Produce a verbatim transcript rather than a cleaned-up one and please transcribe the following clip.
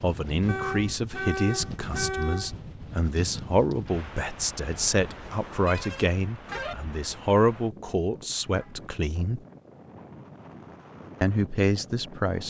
of an increase of hideous customers, and this horrible bedstead set upright again, and this horrible court swept clean? And who pays this price